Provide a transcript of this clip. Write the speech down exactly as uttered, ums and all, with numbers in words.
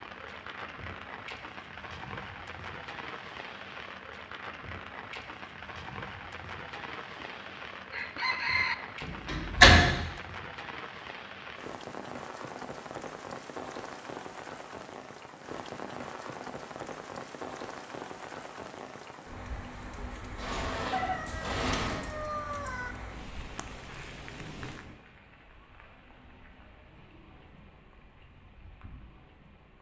(no speech)